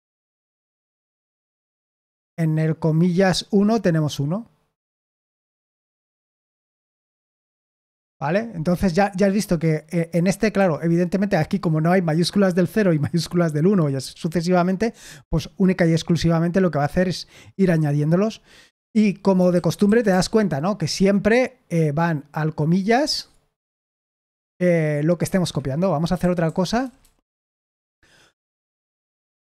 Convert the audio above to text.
En el comillas 1 tenemos 1. ¿Vale? Entonces ya has visto que en este, claro, evidentemente aquí como no hay mayúsculas del 0 y mayúsculas del 1 y así sucesivamente, pues única y exclusivamente lo que va a hacer es ir añadiéndolos. Y como de costumbre te das cuenta, ¿no? Que siempre van al comillas lo que estemos copiando. Vamos a hacer otra cosa.